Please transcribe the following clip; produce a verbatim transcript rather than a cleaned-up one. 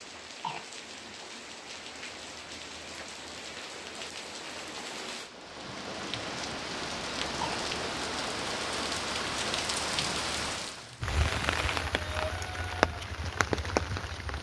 (no speech)